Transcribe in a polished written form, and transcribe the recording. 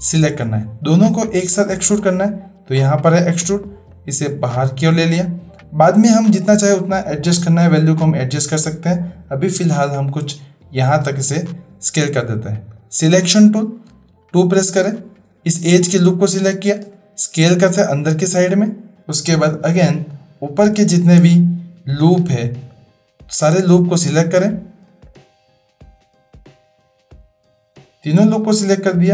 Select करना है, दोनों को एक साथ एक्सट्रूड करना है। तो यहाँ पर है एक्सट्रूड, इसे बाहर की ओर ले लिया। बाद में हम जितना चाहे उतना एडजस्ट करना है, वैल्यू को हम एडजस्ट कर सकते हैं। अभी फिलहाल हम कुछ यहाँ तक इसे स्केल कर देते हैं। सिलेक्शन टूल 2 प्रेस करें, इस एज के लूप को सिलेक्ट किया, स्केल करते हैं अंदर की साइड में। उसके बाद अगेन ऊपर के जितने भी लूप है सारे लूप को सिलेक्ट करें, तीनों लूप को सिलेक्ट कर दिया।